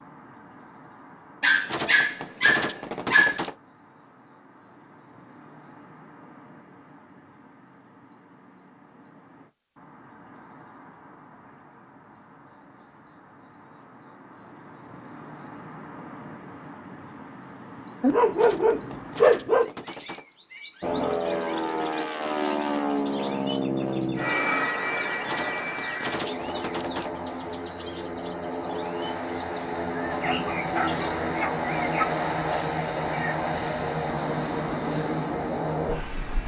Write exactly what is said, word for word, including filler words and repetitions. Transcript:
(no speech)